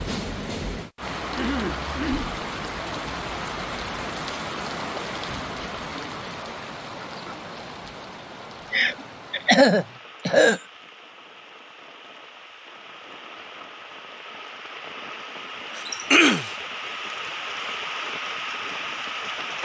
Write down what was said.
(no speech)